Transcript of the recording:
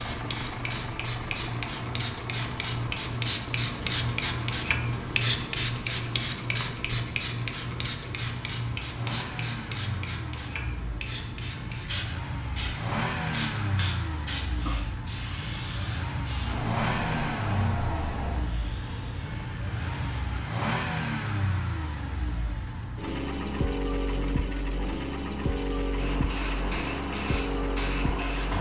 (no speech)